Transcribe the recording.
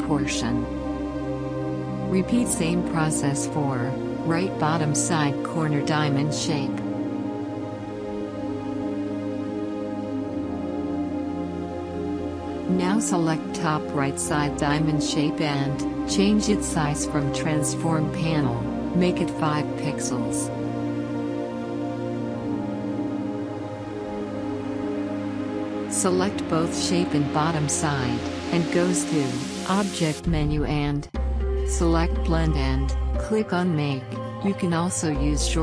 portion. Repeat same process for right bottom side corner diamond shape. Now select top right side diamond shape and change its size from transform panel, make it 5 pixels. Select both shape and bottom side, and goes to Object menu and select Blend and click on Make. You can also use